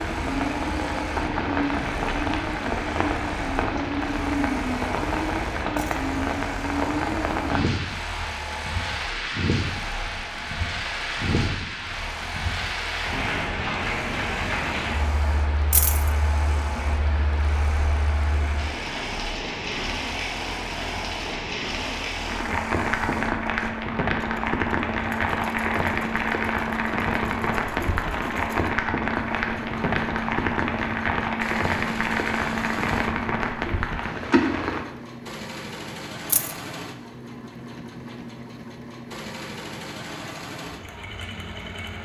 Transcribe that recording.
(no speech)